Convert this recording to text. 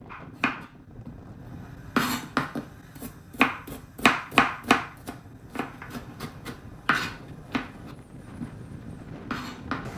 (no speech)